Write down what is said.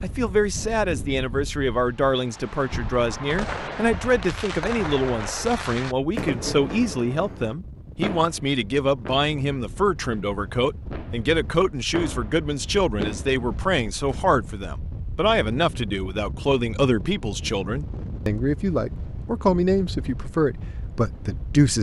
I feel very sad as the anniversary of our darling's departure draws near, and I dread to think of any little ones suffering while we could so easily help them. He wants me to give up buying him the fur-trimmed overcoat and get a coat and shoes for Goodman's children as they were praying so hard for them. But I have enough to do without clothing other people's children. Angry if you like, or call me names if you prefer it, but the deuce is